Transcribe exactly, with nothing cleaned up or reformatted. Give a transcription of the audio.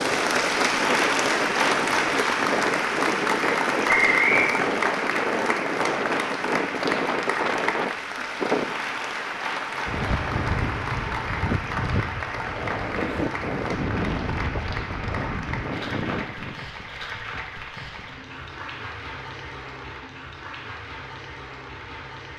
(no speech)